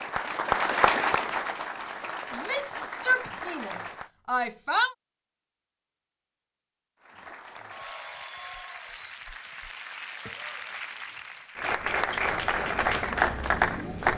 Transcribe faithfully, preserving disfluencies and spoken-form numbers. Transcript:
Mister Penis, I found...